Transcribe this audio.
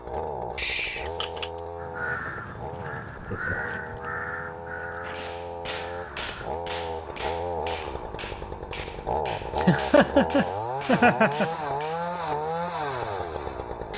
(no speech)